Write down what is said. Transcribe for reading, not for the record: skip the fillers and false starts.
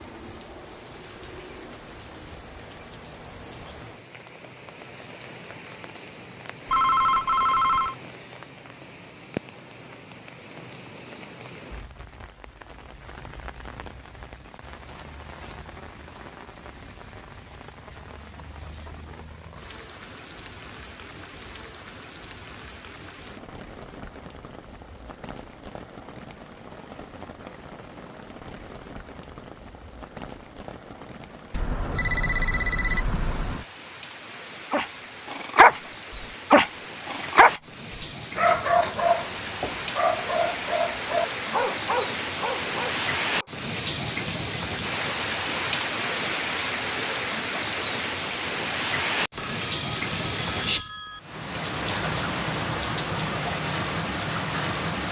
(no speech)